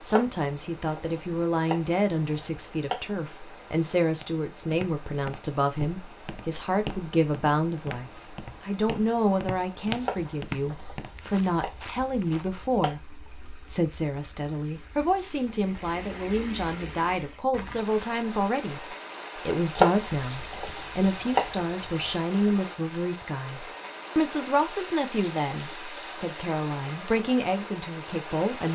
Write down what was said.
Sometimes he thought that if he were lying dead under 6 feet of turf, and Sarah Stuart's name were pronounced above him, his heart would give a bound of life. "I don't know whether I can forgive you for not telling me before," said Sarah steadily. Her voice seemed to imply that William John had died of cold several times already. It was dark now, and a few stars were shining in the silvery sky. "Mrs. Ross's nephew, then," said Caroline, breaking eggs into her cake bowl and